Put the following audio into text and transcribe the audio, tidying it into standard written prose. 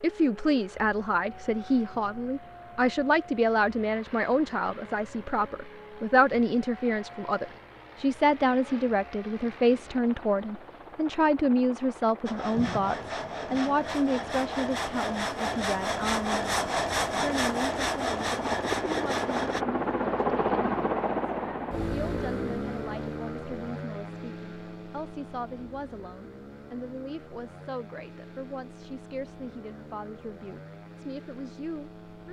"If you please, Adelheid," said he haughtily, "I should like to be allowed to manage my own child as I see proper, without any interference from others." She sat down as he directed, with her face turned toward him, and tried to amuse herself with her own thoughts, and watching the expression of his countenance as he read on and The old gentleman had alighted while Mr. Dinsmore was speaking. Elsie saw that he was alone, and the relief was so great that for once she scarcely heeded her father's rebuke. "Ask me if it was you.